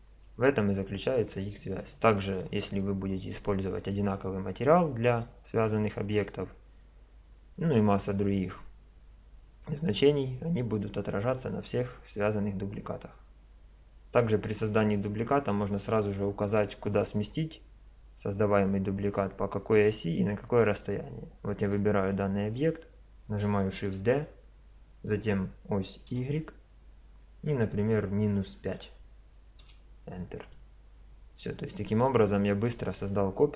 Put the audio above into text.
В этом и заключается их связь. Также, если вы будете использовать одинаковый материал для связанных объектов, ну и масса других значений, они будут отражаться на всех связанных дубликатах. Также при создании дубликата можно сразу же указать, куда сместить создаваемый дубликат, по какой оси и на какое расстояние. Вот я выбираю данный объект, нажимаю Shift-D, затем ось Y и, например, -5. Enter. Все, то есть таким образом я быстро создал копию